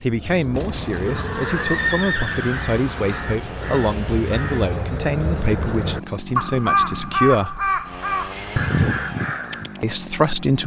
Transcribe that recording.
He became more serious as he took from a pocket inside his waistcoat a long blue envelope containing the paper which had cost him so much to secure. He thrust into